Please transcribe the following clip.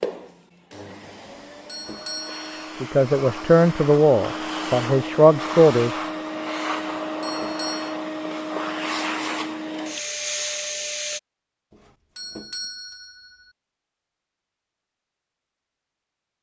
because it was turned to the wall, but his shrugged shoulders.